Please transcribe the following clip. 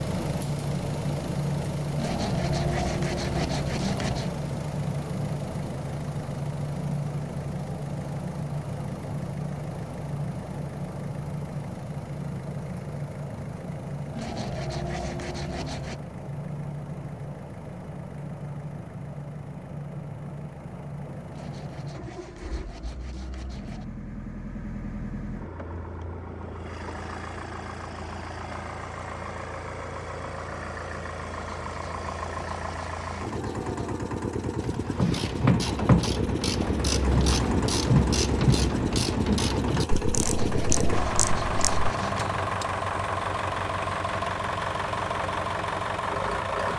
(no speech)